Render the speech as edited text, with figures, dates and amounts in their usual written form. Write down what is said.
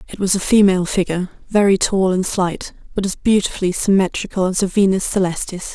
It was a female figure, very tall and slight, but as beautifully symmetrical as a Venus Celestis.